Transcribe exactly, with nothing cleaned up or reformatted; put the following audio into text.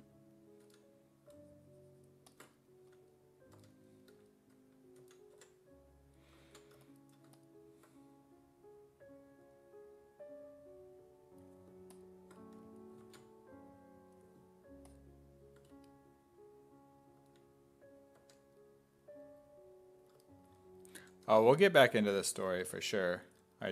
Oh, we'll get back into the story for sure.